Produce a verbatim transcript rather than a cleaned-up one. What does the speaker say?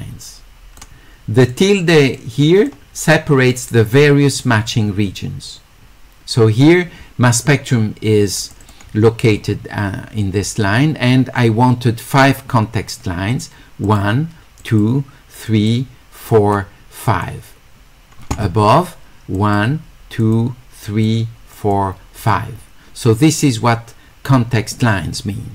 lines. The tilde here separates the various matching regions. So here my spectrum is located uh, in this line, and I wanted five context lines, one, two, three, four, five. Above, one, two, three, four, five. So this is what context lines mean.